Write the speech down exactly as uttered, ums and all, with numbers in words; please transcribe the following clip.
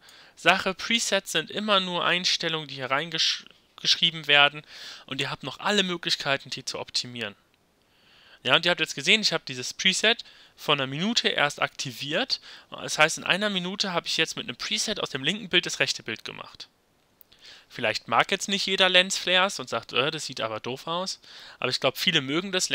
Sache. Presets sind immer nur Einstellungen, die hier reingeschrieben werden und ihr habt noch alle Möglichkeiten, die zu optimieren. Ja, und ihr habt jetzt gesehen, ich habe dieses Preset von einer Minute erst aktiviert. Das heißt, in einer Minute habe ich jetzt mit einem Preset aus dem linken Bild das rechte Bild gemacht. Vielleicht mag jetzt nicht jeder Lensflares und sagt, äh, das sieht aber doof aus. Aber ich glaube, viele mögen das.